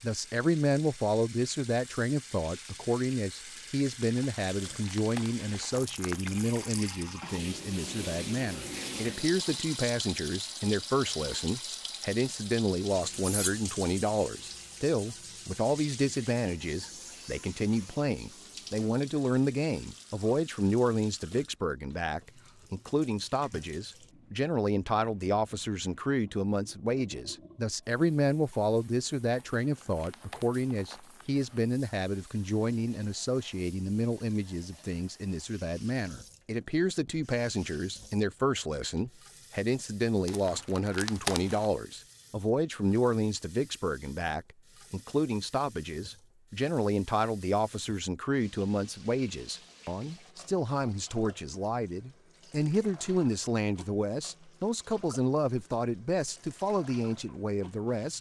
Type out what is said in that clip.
Thus every man will follow this or that train of thought according as he has been in the habit of conjoining and associating the mental images of things in this or that manner. It appears the two passengers, in their first lesson, had incidentally lost $120. Still, with all these disadvantages, they continued playing. They wanted to learn the game. A voyage from New Orleans to Vicksburg and back, including stoppages, generally entitled the officers and crew to a month's wages. Thus every man will follow this or that train of thought according as he has been in the habit of conjoining and associating the mental images of things in this or that manner. It appears the two passengers, in their first lesson, had incidentally lost $120. A voyage from New Orleans to Vicksburg and back, including stoppages, generally entitled the officers and crew to a month's wages. Still Hyman's torch is lighted, and hitherto in this land of the West, those couples in love have thought it best to follow the ancient way of the rest,